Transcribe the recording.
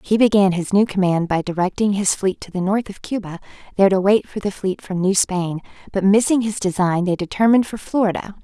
He began his new command by directing his fleet to the north of Cuba, there to wait for the fleet from New Spain, but missing his design, they determined for Florida,